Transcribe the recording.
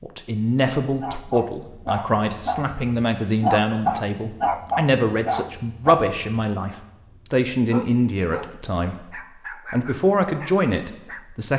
"What ineffable twaddle," I cried, slapping the magazine down on the table. "I never read such rubbish in my life." Stationed in India at the time, and before I could join it, the